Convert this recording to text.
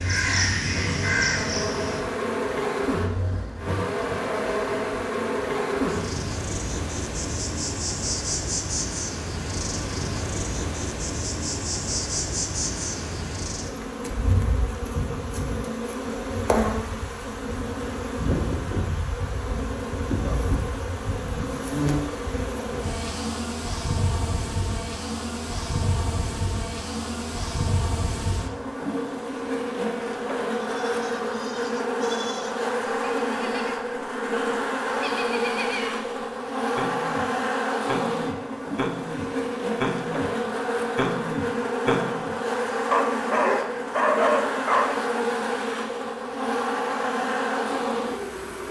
(no speech)